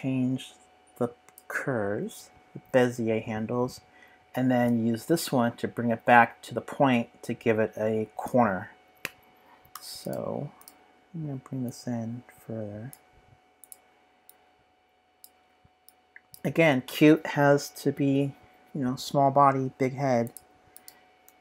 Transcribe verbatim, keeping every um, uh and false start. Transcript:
change the curves, the Bezier handles, and then use this one to bring it back to the point to give it a corner. So I'm going to bring this in further. Again, cute has to be, you know, small body, big head.